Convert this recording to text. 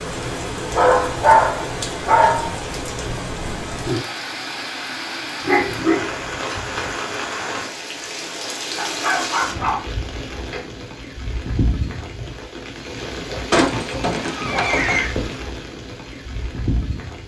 (no speech)